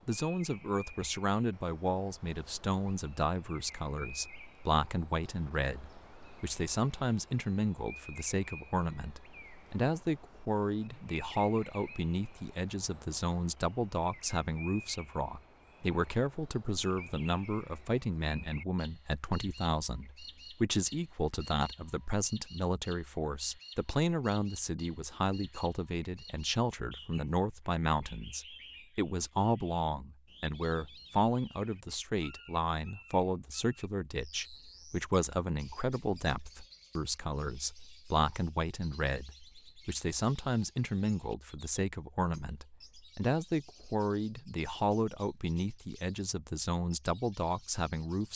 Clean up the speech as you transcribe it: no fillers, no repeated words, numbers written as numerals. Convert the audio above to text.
The zones of earth were surrounded by walls made of stones of divers colors, black and white and red, which they sometimes intermingled for the sake of ornament; and as they quarried they hollowed out beneath the edges of the zones double docks having roofs of rock. They were careful to preserve the number of fighting men and women at 20,000, which is equal to that of the present military force. The plain around the city was highly cultivated and sheltered from the north by mountains. It was oblong, and where falling out of the straight line followed the circular ditch, which was of an incredible depth, diverse colors, black and white and red, which they sometimes intermingled for the sake of ornament; and as they quarried they hollowed out beneath the edges of the zones double docks having roofs